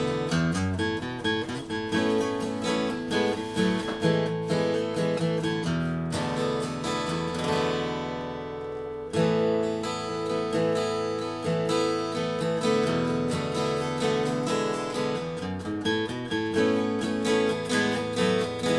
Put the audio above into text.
(no speech)